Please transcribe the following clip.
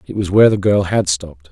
It was where the girl had stopped.